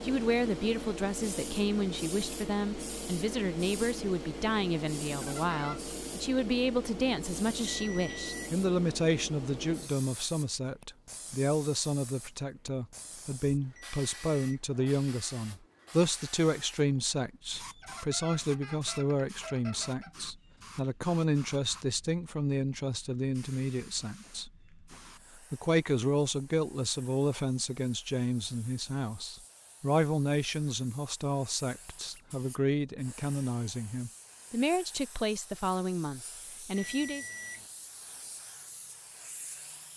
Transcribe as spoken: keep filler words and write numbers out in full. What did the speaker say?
She would wear the beautiful dresses that came when she wished for them, and visit her neighbors who would be dying of envy all the while. But she would be able to dance as much as she wished. In the limitation of the dukedom of Somerset, the elder son of the Protector had been postponed to the younger son. Thus the two extreme sects, precisely because they were extreme sects, had a common interest distinct from the interest of the intermediate sects. The Quakers were also guiltless of all offence against James and his house. Rival nations and hostile sects have agreed in canonising him. The marriage took place the following month, and a few days